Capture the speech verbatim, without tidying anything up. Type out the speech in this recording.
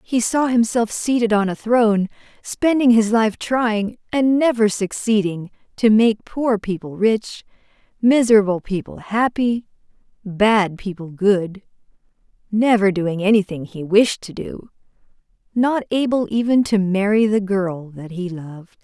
He saw himself seated on a throne, spending his life trying, and never succeeding, to make poor people rich, miserable people happy, bad people good, never doing anything he wished to do, not able even to marry the girl that he loved.